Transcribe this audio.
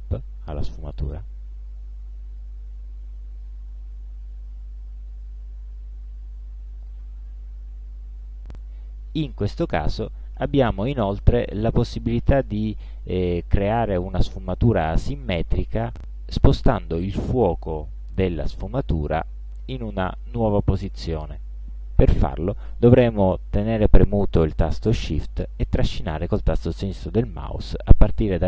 stop alla sfumatura. In questo caso abbiamo inoltre la possibilità di creare una sfumatura asimmetrica spostando il fuoco della sfumatura in una nuova posizione. Per farlo dovremo tenere premuto il tasto Shift e trascinare col tasto sinistro del mouse a partire da